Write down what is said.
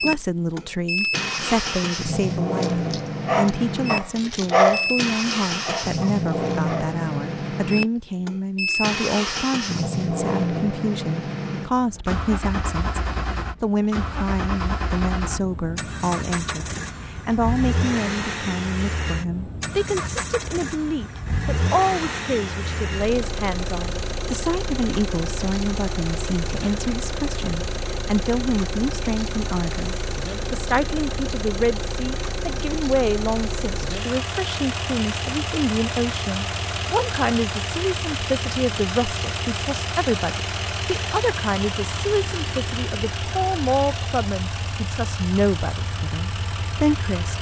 Blessed little tree, set there to save a life, and teach a lesson to a willful young heart that never forgot that hour. A dream came, and he saw the old farmhouse in sad confusion, caused by his absence, the women crying, the men sober, all anxious, and all making ready to come and look for him. They consisted in a belief that all was his which he could lay his hands on. The sight of an eagle soaring above him seemed to answer his question, and fill him with new strength and ardor. The stifling heat of the Red Sea had given way long since to the refreshing coolness of the Indian Ocean. One kind is the silly simplicity of the rustic who trusts everybody. The other kind is the silly simplicity of the Pall Mall clubman who trusts nobody. Then Chris